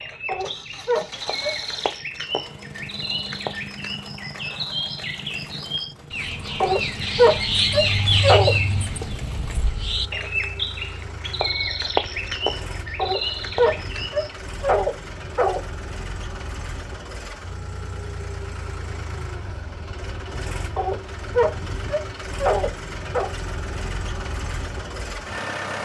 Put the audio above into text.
(no speech)